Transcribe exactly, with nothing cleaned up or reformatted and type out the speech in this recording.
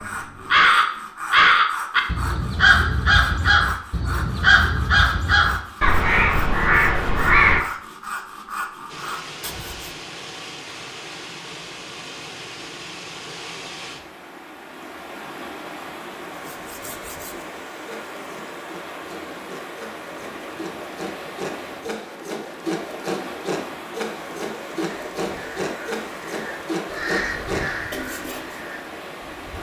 (no speech)